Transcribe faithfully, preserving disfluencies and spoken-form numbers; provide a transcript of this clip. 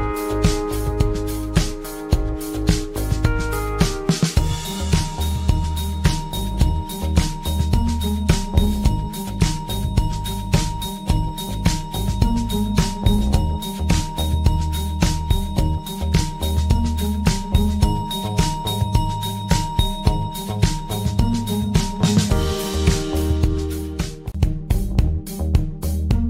(no speech)